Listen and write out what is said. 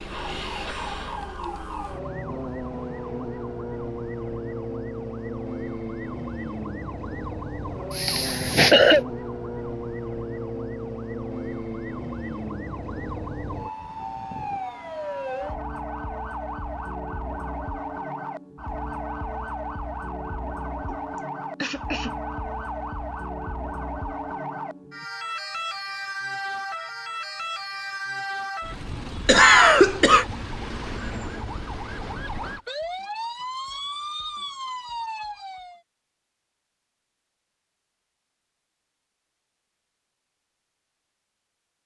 (no speech)